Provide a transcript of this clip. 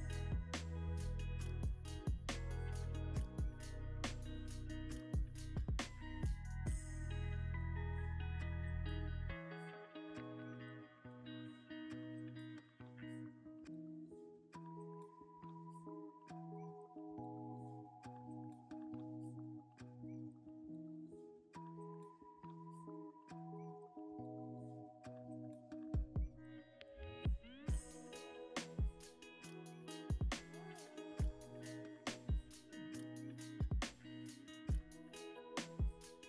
(no speech)